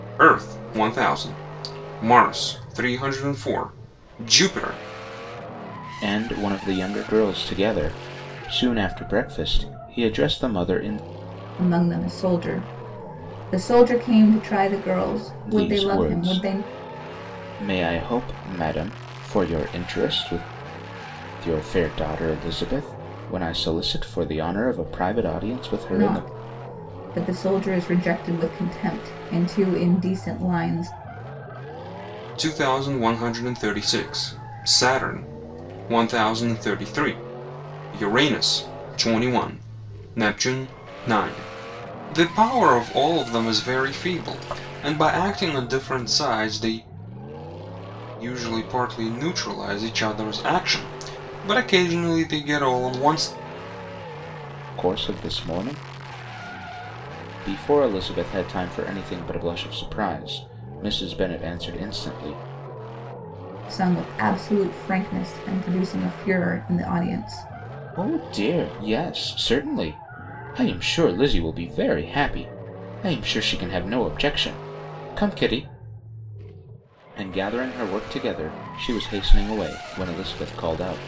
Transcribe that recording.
Earth 1000, Mars 304, Jupiter. And one of the younger girls together. Soon after breakfast, he addressed the mother in among them a soldier. The soldier came to try the girls. Would they love him? Would they? May I hope, madam, for your interest with your fair daughter Elizabeth, when I solicit for the honor of a private audience with her in the... But the soldier is rejected with contempt in 2 indecent lines. 2136, Saturn 1033, Uranus 21, Neptune 9. The power of all of them is very feeble, and by acting on different sides they usually partly neutralize each other's action, but occasionally they get all on one side. Course of this morning? Before Elizabeth had time for anything but a blush of surprise, Mrs. Bennet answered instantly, sung with absolute frankness and producing a furor in the audience. Oh dear, yes, certainly. I am sure Lizzie will be very happy. I am sure she can have no objection. Come, Kitty. And gathering her work together, she was hastening away when Elizabeth called out,